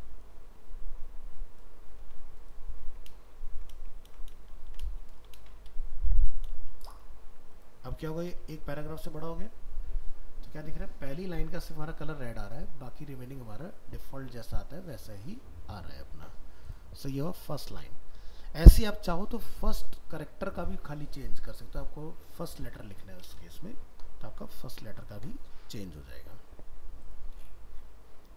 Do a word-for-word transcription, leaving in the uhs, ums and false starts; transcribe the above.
अब क्या होगा, एक पैराग्राफ से बड़ा हो गया। तो क्या दिख रहा है, पहली लाइन का सिर्फ हमारा कलर रेड आ रहा है, बाकी रिमेनिंग हमारा डिफ़ॉल्ट जैसा आता है वैसा ही आ रहा है अपना। सो ये हुआ फर्स्ट लाइन। ऐसे आप चाहो तो फर्स्ट करेक्टर का भी खाली चेंज कर सकते हो। आपको फर्स्ट लेटर लिखना है उस केस में, तो आपका फर्स्ट लेटर का भी चेंज हो जाएगा।